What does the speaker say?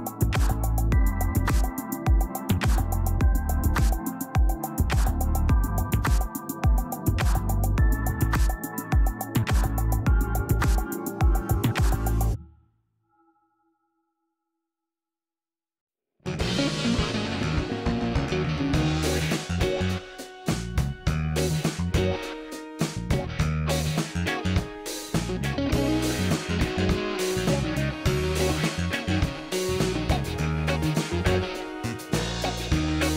(no speech)